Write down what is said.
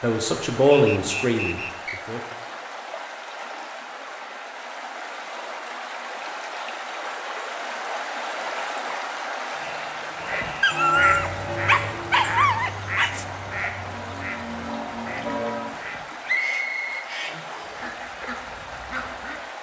There was such a bawling and screaming before.